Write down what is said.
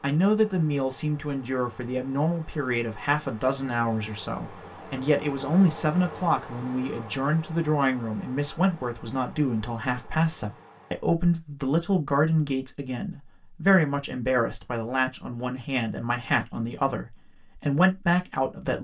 I know that the meal seemed to endure for the abnormal period of 6 hours or so, and yet it was only 7 o'clock when we adjourned to the drawing-room, and Miss Wentworth was not due until 7:30. I opened the little garden gates again, very much embarrassed by the latch on one hand and my hat on the other, and went back out of that